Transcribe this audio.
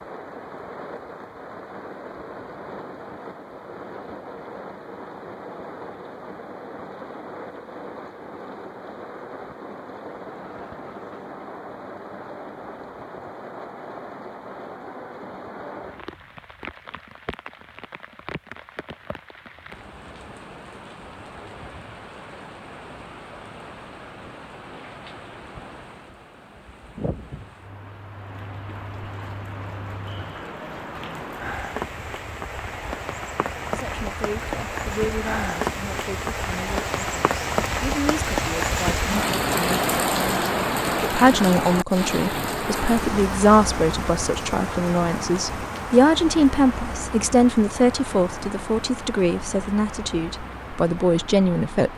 Really nice and what they put on the even these but Pagenel, on the contrary, was perfectly exasperated by such trifling annoyances. The Argentine pampas extend from the 34th to the 40th degree of southern latitude. By the boy's genuine